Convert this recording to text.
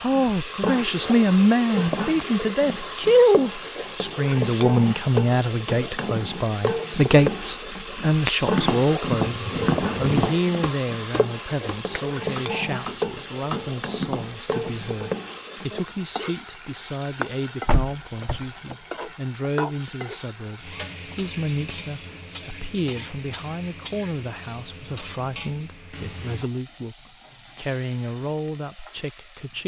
"Oh, gracious me, a man beaten to death, killed!" screamed a woman coming out of a gate close by. The gates and the shops were all closed. Only here and there around the pavement solitary shouts of drunken souls could be heard. He took his seat beside the aide de camp on duty and drove into the suburb. Kuzminichna appeared from behind the corner of the house with a frightened yet resolute look, carrying a rolled up check kerchief.